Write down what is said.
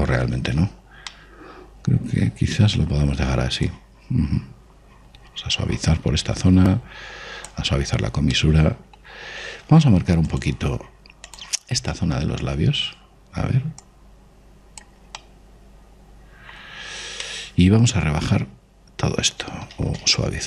realmente, ¿no? Creo que quizás lo podamos dejar así. Vamos a suavizar por esta zona, a suavizar la comisura. Vamos a marcar un poquito esta zona de los labios. A ver. Y vamos a rebajar todo esto, o suavizar.